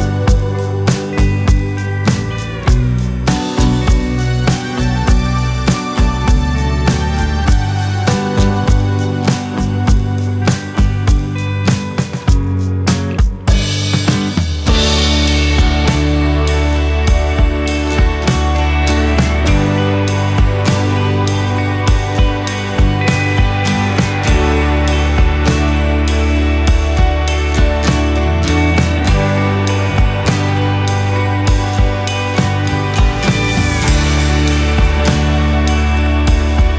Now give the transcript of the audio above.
(no speech)